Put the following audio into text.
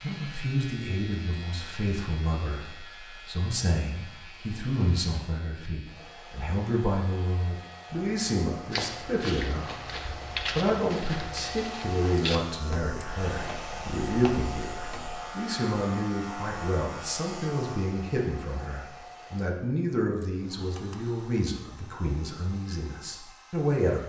Don't refuse the aid of your most faithful lover." So saying, he threw himself at her feet, and held her by the robe. "Bellissima is pretty enough, but I don't particularly want to marry her. You can hear." Bellissima knew quite well that something was being hidden from her, and that neither of these was the real reason of the Queen's uneasiness. "Get away, Oedipus!"